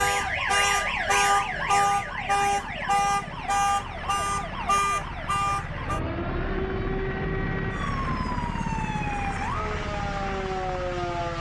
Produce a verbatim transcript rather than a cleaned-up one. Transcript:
(no speech)